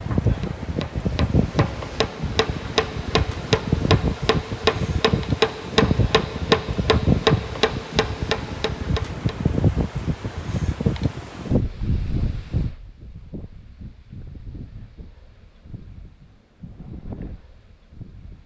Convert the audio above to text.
(no speech)